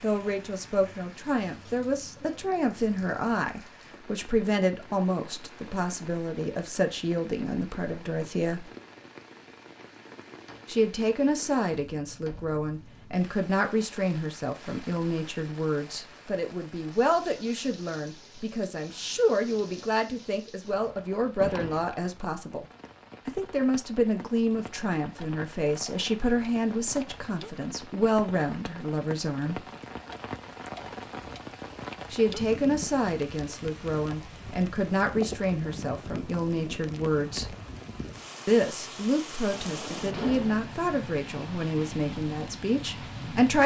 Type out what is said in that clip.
Though Rachel spoke no triumph, there was a triumph in her eye which prevented almost the possibility of such yielding on the part of Dorothea. She had taken a side against Luke Rowan, and could not restrain herself from ill-natured words. "But it would be well that you should learn, because I'm sure you will be glad to think as well of your brother-in-law as possible." I think there must have been a gleam of triumph in her face as she put her hand with such confidence well round her lover's arm. She had taken a side against Luke Rowan, and could not restrain herself from ill-natured words. This Luke protested that he had not thought of Rachel when he was making that speech, and tried